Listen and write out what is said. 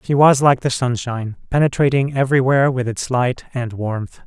He was like the sunshine, penetrating everywhere with its light and warmth.